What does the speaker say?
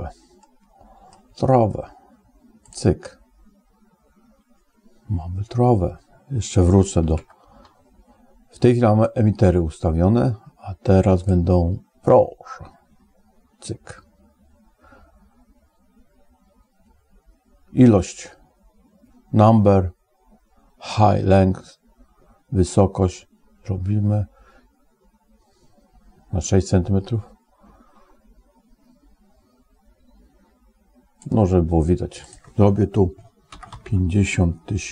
Trawę. Cyk. Mamy trawę. Jeszcze wrócę do... W tej chwili mamy emitery ustawione, a teraz będą... Proszę. Cyk. Ilość. Number. High length. Wysokość. Robimy na 6 cm. No, żeby było widać. Zrobię tu 50 000.